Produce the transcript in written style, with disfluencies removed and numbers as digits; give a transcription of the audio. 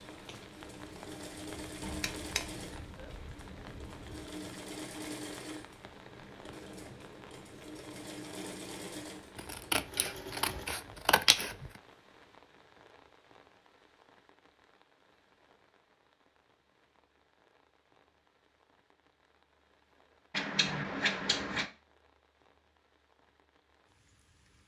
(no speech)